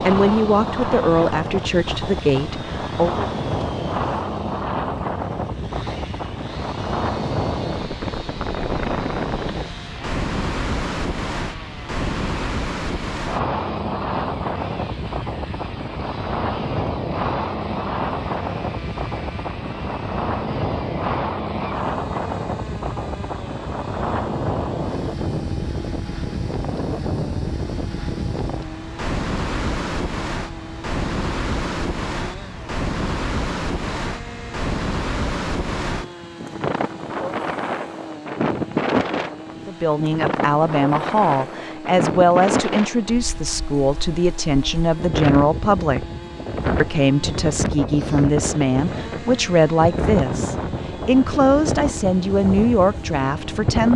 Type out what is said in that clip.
And when he walked with the Earl after church to the gate, building of Alabama Hall, as well as to introduce the school to the attention of the general public. There came to Tuskegee from this man, which read like this: "Enclosed I send you a New York draft for $10